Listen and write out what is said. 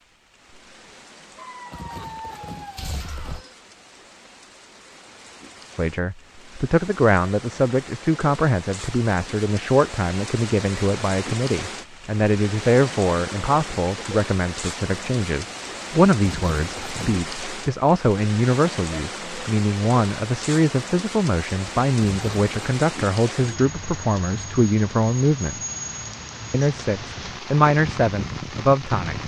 But took the ground that the subject is too comprehensive to be mastered in the short time that can be given to it by a committee, and that it is therefore impossible to recommend specific changes. One of these words, beat, is also in universal use, meaning one of a series of physical motions by means of which a conductor holds his group of performers to a uniform movement. Minor 6 and minor 7 above tonic